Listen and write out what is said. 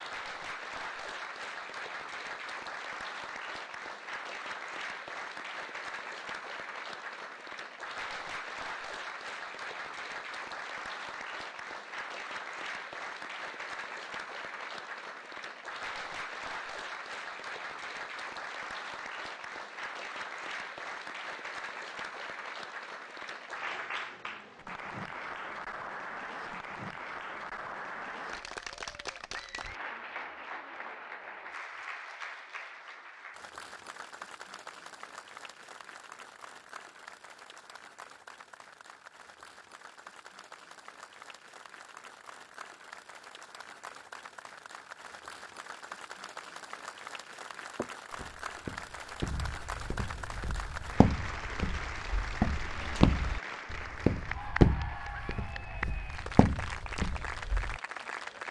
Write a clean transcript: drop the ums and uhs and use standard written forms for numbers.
(no speech)